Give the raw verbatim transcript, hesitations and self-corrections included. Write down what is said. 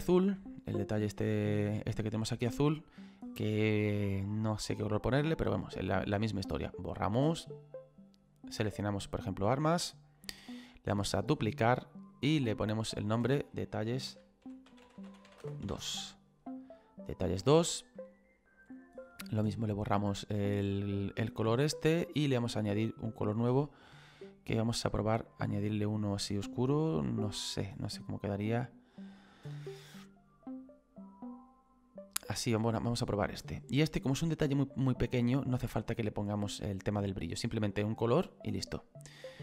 azul, el detalle este, este que tenemos aquí azul, que no sé qué color ponerle, pero vamos, la, la misma historia. Borramos, seleccionamos por ejemplo armas, le damos a duplicar y le ponemos el nombre detalles dos. Detalles dos. Lo mismo, le borramos el, el color este y le vamos a añadir un color nuevo que vamos a probar, añadirle uno así oscuro, no sé, no sé cómo quedaría. Así, bueno, vamos a probar este. Y este, como es un detalle muy, muy pequeño, no hace falta que le pongamos el tema del brillo, simplemente un color y listo.